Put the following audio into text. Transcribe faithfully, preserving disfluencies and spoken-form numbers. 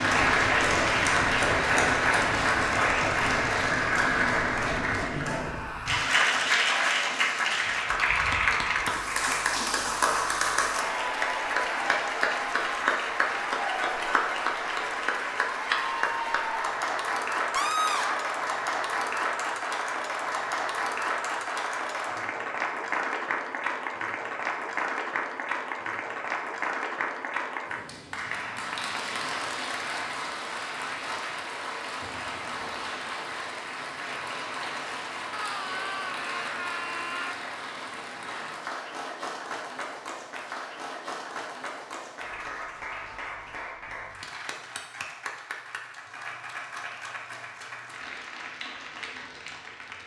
(no speech)